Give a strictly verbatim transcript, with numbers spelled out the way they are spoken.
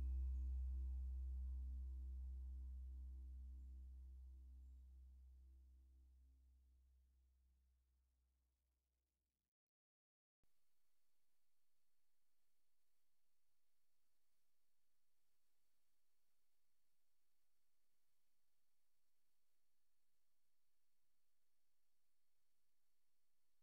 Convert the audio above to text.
(no speech)